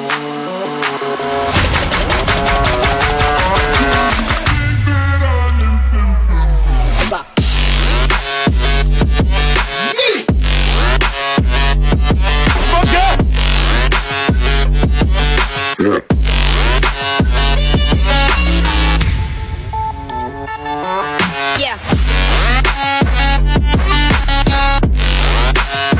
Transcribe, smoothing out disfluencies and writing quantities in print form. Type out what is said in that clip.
Yeah.